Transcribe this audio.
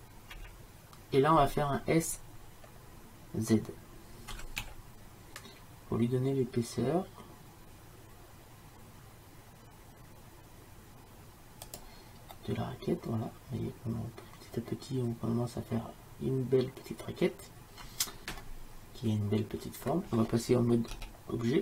Et là, on va faire un SZ. Pour lui donner l'épaisseur. De la raquette, voilà. Vous voyez, petit à petit, on commence à faire une belle petite raquette. Qui a une belle petite forme. On va passer en mode objet.